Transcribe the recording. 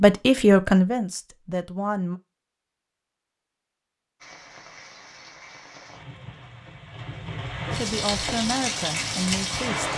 But if you're convinced that one should be off to America and make haste